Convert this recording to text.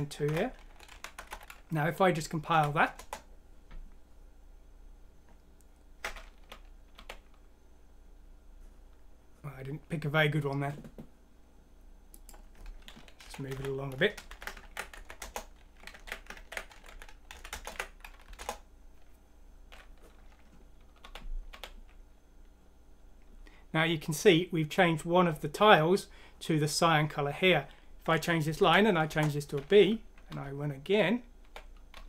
2 here. Now if I just compile that, well, I didn't pick a very good one there. Let's move it along a bit. Now you can see we've changed one of the tiles to the cyan color here. If I change this line and I change this to a B and I run again,